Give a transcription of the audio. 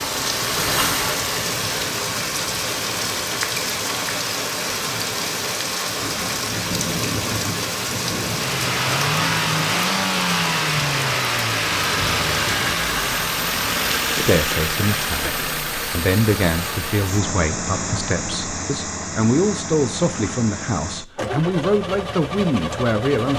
Staircase in the traffic, and then began to feel his way up the steps. And we all stole softly from the house, and we rode like the wind to our rear